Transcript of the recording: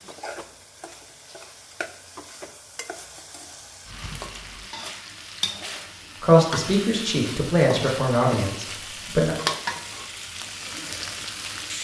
Cross the speaker's cheek to play us for an audience, but